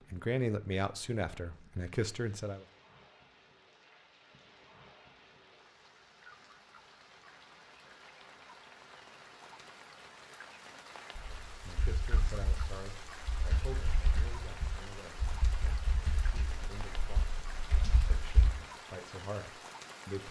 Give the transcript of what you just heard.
and Granny let me out soon after, and I kissed her and said I would. I kissed her and said I was sorry. I told her I really got fight so hard.